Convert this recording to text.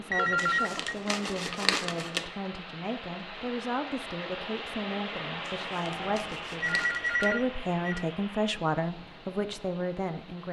Over the ship, the wind being contrary to return to Jamaica, they resolved to steer to Cape St. Anthony, which lies west of Cuba, there to repair and take in fresh water, of which they were then in great